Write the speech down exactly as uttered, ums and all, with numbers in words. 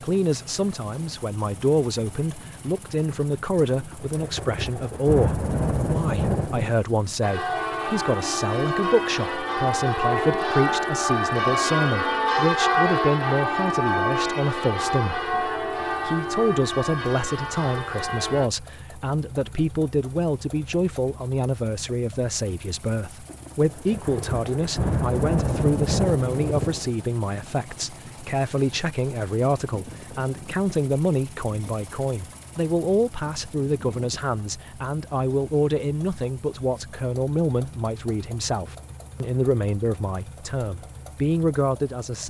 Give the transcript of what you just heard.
Cleaners sometimes, when my door was opened, looked in from the corridor with an expression of awe. "Why," I heard one say, "he's got a cell like a bookshop." Parson Playford preached a seasonable sermon, which would have been more heartily relished on a full stomach. He told us what a blessed time Christmas was, and that people did well to be joyful on the anniversary of their Saviour's birth. With equal tardiness, I went through the ceremony of receiving my effects, carefully checking every article, and counting the money coin by coin. They will all pass through the governor's hands, and I will order in nothing but what Colonel Milman might read himself in the remainder of my term. Being regarded as a